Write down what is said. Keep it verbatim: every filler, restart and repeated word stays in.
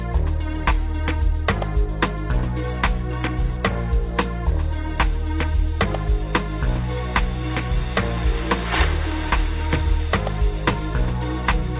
(no speech)